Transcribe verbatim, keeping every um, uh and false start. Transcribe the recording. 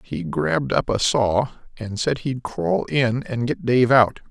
He grabbed up a saw and said he'd crawl in and get Dave out.